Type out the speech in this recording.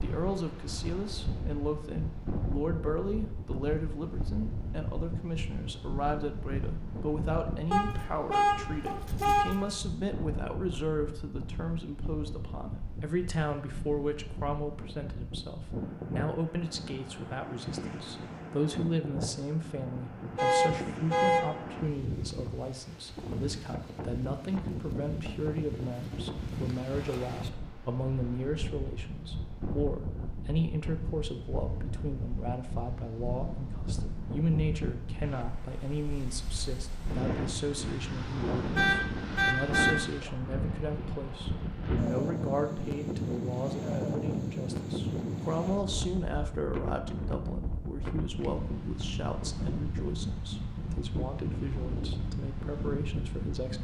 the Earls of Cassilis and Lothian, Lord Burleigh, the Laird of Liberton, and other commissioners arrived at Breda, but without any power of treaty. The king must submit without reserve to the terms imposed upon him. Every town before which Cromwell presented himself now opened its gates without resistance. Those who live in the same family have such frequent opportunities of license of this kind that nothing can prevent purity of manners or marriage allowed among the nearest relations, or any intercourse of love between them ratified by law and custom. Human nature cannot by any means subsist without the association of relatives, and that association never could have place with no regard paid to the laws of equity and justice. Cromwell soon after arrived in Dublin, where he was welcomed with shouts and rejoicings. His wonted vigilance to make preparations for his expedition